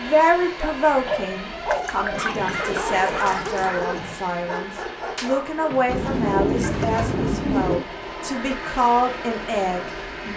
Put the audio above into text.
Very provoking, commented Dusty said after a long silence, looking away from Alice as he spoke. To be called an egg!